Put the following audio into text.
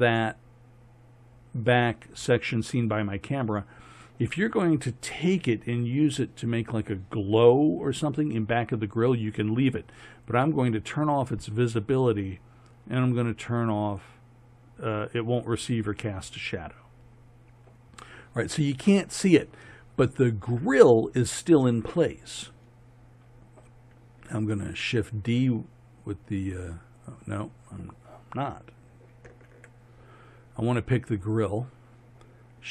that back section seen by my camera, if you're going to take it and use it to make like a glow or something in back of the grill, you can leave it. But I'm going to turn off its visibility, and I'm going to turn off, it won't receive or cast a shadow. All right, so you can't see it, but the grill is still in place. I'm going to shift D with the, oh, no, I'm not. I want to pick the grill.